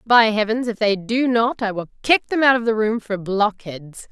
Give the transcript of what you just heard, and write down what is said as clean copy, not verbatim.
By heavens, if they do not, I will kick them out of the room for blockheads.